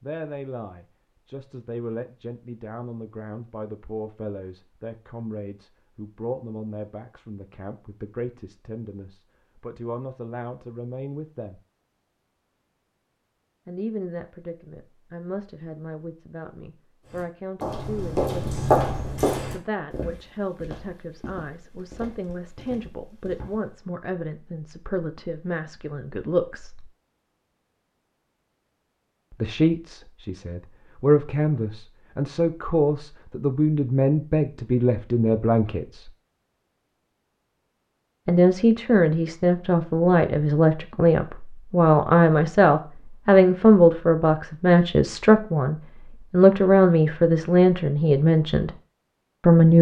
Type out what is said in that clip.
There they lie, just as they were let gently down on the ground by the poor fellows, their comrades, who brought them on their backs from the camp with the greatest tenderness, but who are not allowed to remain with them. And even in that predicament, I must have had my wits about me, for I counted 2 in the list. For that which held the detective's eyes was something less tangible, but at once more evident than superlative masculine good looks. "The sheets," she said, "were of canvas, and so coarse that the wounded men begged to be left in their blankets." And as he turned he snapped off the light of his electric lamp, while I myself, having fumbled for a box of matches, struck one, and looked around me for this lantern he had mentioned. From a new